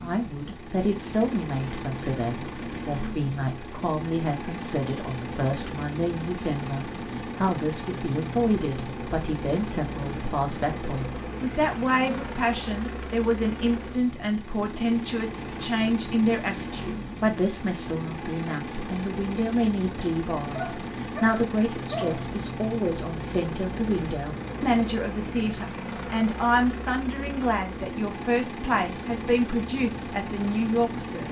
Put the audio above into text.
I would that it still remained considered, what we might calmly have considered on the first Monday in December, how this could be avoided. But events have rolled past that point. With that wave of passion, there was an instant and portentous change in their attitudes. But this may still not be enough, and the window may need 3 bars. Now the greatest stress is always on the centre of the window. Manager of the theatre, and I'm thundering glad that your first play has been produced at the New York Zoo.